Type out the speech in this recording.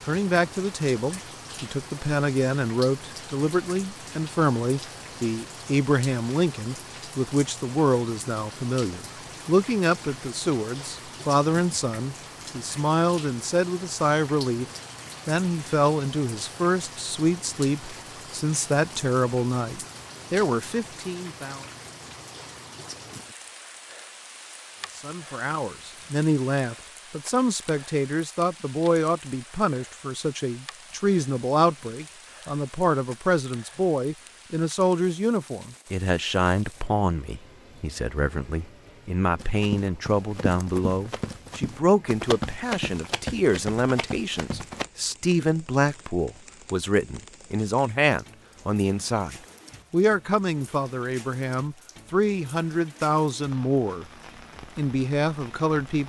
Turning back to the table, he took the pen again and wrote deliberately and firmly the Abraham Lincoln with which the world is now familiar. Looking up at the Sewards, father and son, he smiled and said with a sigh of relief, then he fell into his first sweet sleep since that terrible night. There were 15,000 sun for hours. Many laughed, but some spectators thought the boy ought to be punished for such a treasonable outbreak on the part of a president's boy in a soldier's uniform. It has shined upon me, he said reverently, in my pain and trouble down below. She broke into a passion of tears and lamentations. Stephen Blackpool was written in his own hand on the inside. We are coming, Father Abraham, 300,000 more, in behalf of colored people